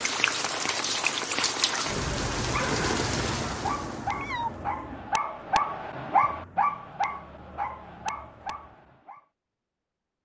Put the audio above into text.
(no speech)